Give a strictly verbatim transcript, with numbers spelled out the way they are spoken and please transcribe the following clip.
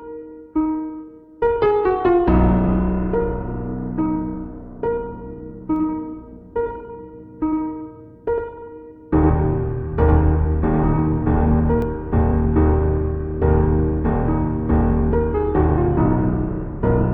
(no speech)